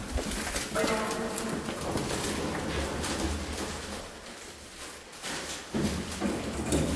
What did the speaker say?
(no speech)